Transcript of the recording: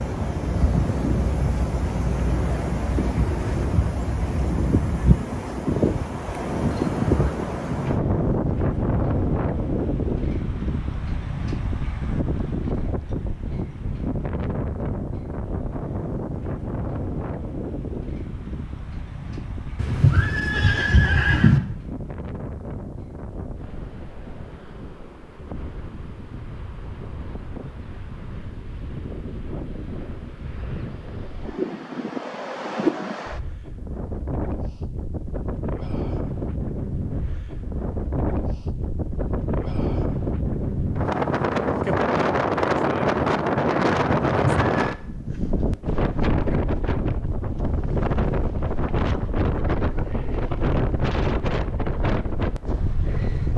(no speech)